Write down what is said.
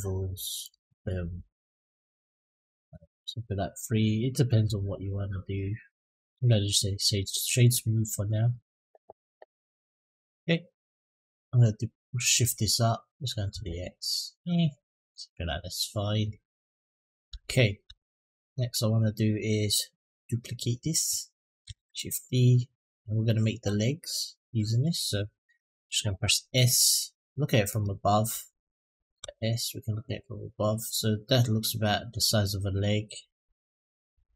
rules. Something like free. It depends on what you want to do. I'm gonna just say shade smooth for now. Okay, I'm gonna shift this up. Let's go into the X. Something like that's fine. Okay, next I want to do is duplicate this. Shift D, and we're gonna make the legs using this. So just gonna press S. Look at it from above. S, we can look at it from above. So that looks about the size of a leg.